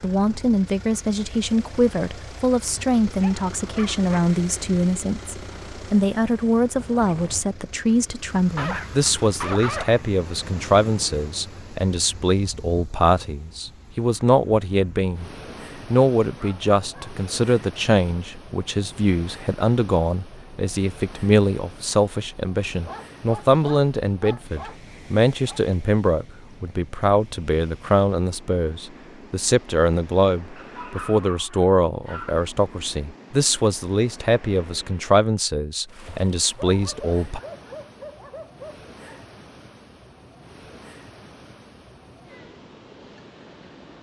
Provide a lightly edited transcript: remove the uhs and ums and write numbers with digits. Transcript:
The wanton and vigorous vegetation quivered, full of strength and intoxication around these two innocents, and they uttered words of love which set the trees to trembling. This was the least happy of his contrivances, and displeased all parties. He was not what he had been, nor would it be just to consider the change which his views had undergone as the effect merely of selfish ambition. Northumberland and Bedford, Manchester and Pembroke would be proud to bear the crown and the spurs, the sceptre and the globe, before the restorer of aristocracy. This was the least happy of his contrivances, and displeased all parties.